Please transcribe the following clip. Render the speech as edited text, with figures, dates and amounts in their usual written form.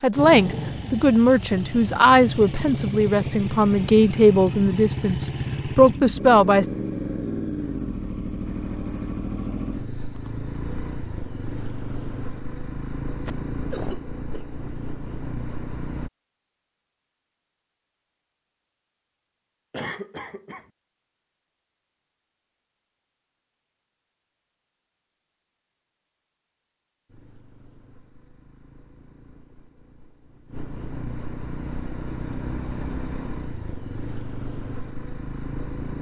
At length the good merchant, whose eyes were pensively resting upon the gay tables in the distance, broke the spell by